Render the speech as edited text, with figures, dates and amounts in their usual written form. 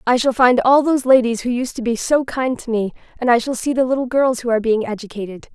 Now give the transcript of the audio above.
I shall find all those ladies who used to be so kind to me, and I shall see the little girls who are being educated.